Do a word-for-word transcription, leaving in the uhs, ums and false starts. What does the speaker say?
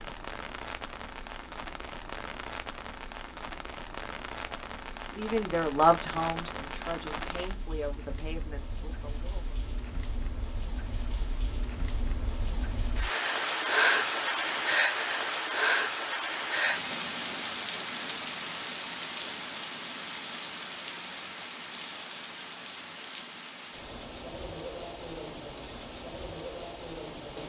Leaving their loved homes and trudging painfully over the pavements with the little